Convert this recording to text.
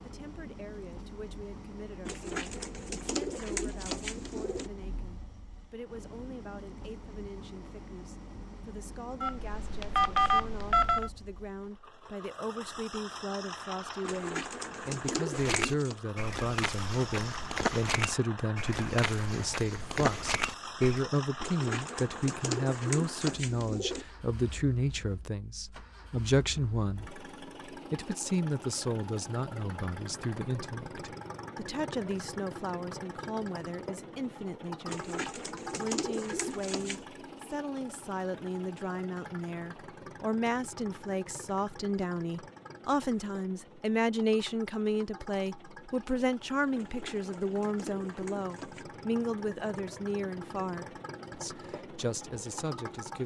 The tempered area to which we had committed ourselves extended over about 1/4 of an acre, but it was only about 1/8 of an inch in thickness, for the scalding gas jets were torn off close to the ground by the oversweeping flood of frosty wind. And because they observed that our bodies are mobile, and considered them to be ever in a state of flux, they were of opinion that we can have no certain knowledge of the true nature of things. Objection 1. It would seem that the soul does not know bodies through the intellect. The touch of these snowflowers in calm weather is infinitely gentle, glinting, swaying, settling silently in the dry mountain air, or massed in flakes soft and downy. Oftentimes, imagination coming into play would present charming pictures of the warm zone below, mingled with others near and far. Just as the subject is given